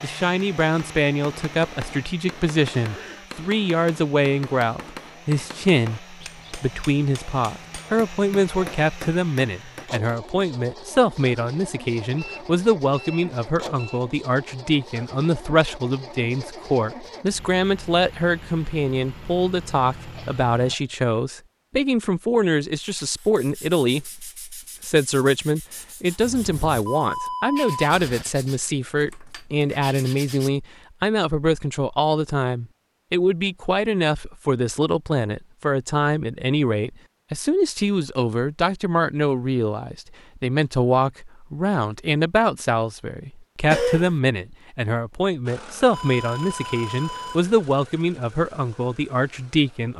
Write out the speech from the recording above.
The shiny brown spaniel took up a strategic position 3 yards away and growled, his chin between his paws. Her appointments were kept to the minute, and her appointment, self-made on this occasion, was the welcoming of her uncle, the Archdeacon, on the threshold of Dane's court. Miss Grammont let her companion pull the talk about as she chose. Begging from foreigners is just a sport in Italy, said Sir Richmond. It doesn't imply want. I've no doubt of it, said Miss Seyffert, and added amazingly, I'm out for birth control all the time. It would be quite enough for this little planet, for a time at any rate. As soon as tea was over, Dr. Martineau realized they meant to walk round and about Salisbury, kept to the minute, and her appointment, self-made on this occasion, was the welcoming of her uncle, the Archdeacon,